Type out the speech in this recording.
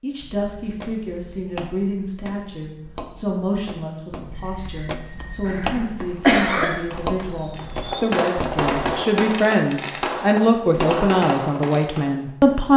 Each dusky figure seemed a breathing statue, so motionless was the posture, so intense the attention of the individual. The redskins should be friends and look with open eyes on the white men.